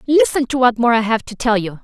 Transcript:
Listen to what more I have to tell you.